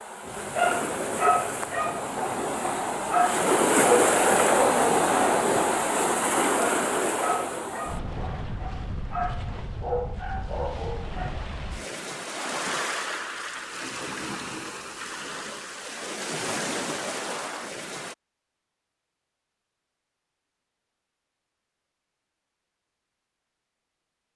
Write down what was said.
(no speech)